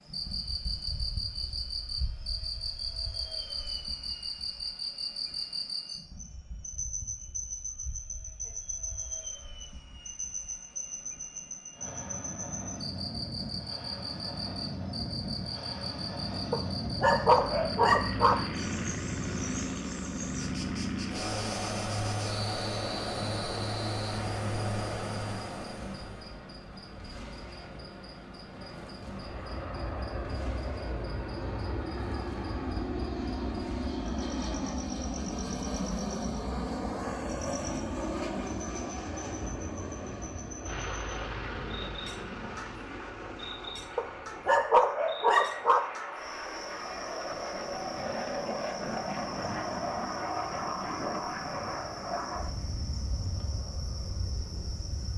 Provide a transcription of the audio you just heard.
(no speech)